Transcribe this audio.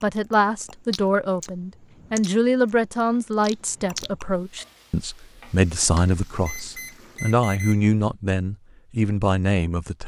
But at last the door opened, and Julie Le Breton's light step approached. Made the sign of the cross, and I, who knew not then, even by name, of the